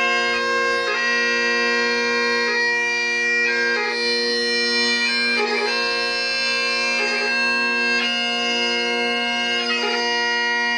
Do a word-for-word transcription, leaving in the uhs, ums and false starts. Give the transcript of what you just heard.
(no speech)